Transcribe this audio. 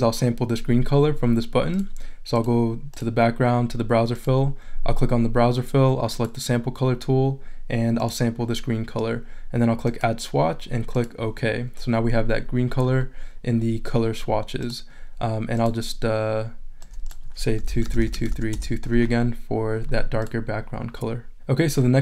I'll sample this green color from this button. So I'll go to the background, to the browser fill, I'll click on the browser fill, I'll select the sample color tool, and I'll sample this green color. And then I'll click add swatch and click OK. So now we have that green color in the color swatches. And I'll just say 232323 again for that darker background color. Okay, so the next